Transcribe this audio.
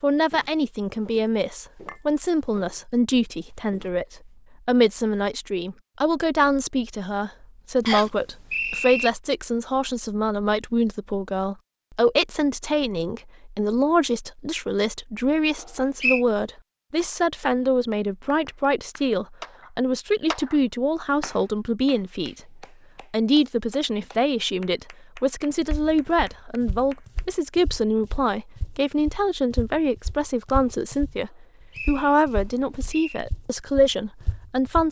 for never anything can be amiss when simpleness and duty tender it. A Midsummer Night's Dream. I will go down and speak to her, said Margaret, afraid lest Dixon's harshness of manner might wound the poor girl. Oh, it's entertaining, in the largest, literalist, dreariest sense of the word. This said fender was made of bright steel, and was strictly taboo to all household and plebeian feet. Indeed, the position, if they assumed it, was considered low-bred and vulgar. Mrs. Gibson, in reply, gave an intelligent and very expressive glance at Cynthia, who, however, did not perceive it as collision, and fancied